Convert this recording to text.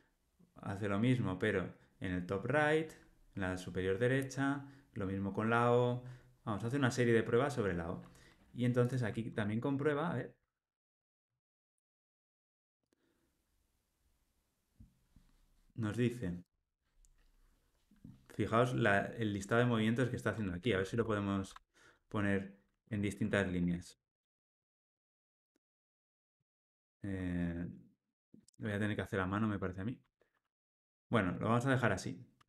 hace lo mismo, pero en el top right, en la superior derecha, lo mismo con la O. Vamos a hacer una serie de pruebas sobre la O. Y entonces aquí también comprueba, a ver. Nos dice, fijaos el listado de movimientos que está haciendo aquí, a ver si lo podemos poner en distintas líneas. Voy a tener que hacer a mano, me parece a mí. Bueno, lo vamos a dejar así.